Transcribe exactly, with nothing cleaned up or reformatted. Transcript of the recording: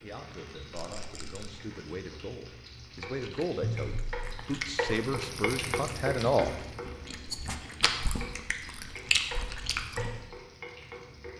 The outfit that brought up with his own stupid weight of gold. His weight of gold, I tell you. Boots, saber, spurs, cocked hat, and all.